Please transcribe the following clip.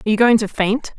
Are you going to faint?